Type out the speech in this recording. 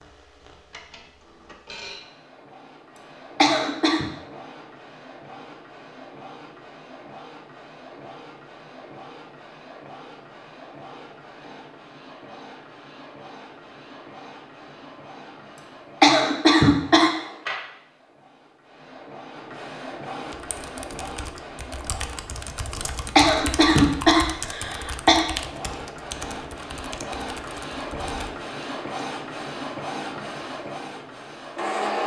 (no speech)